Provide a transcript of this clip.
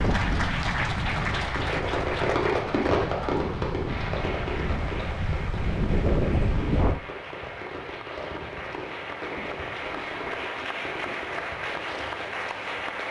(no speech)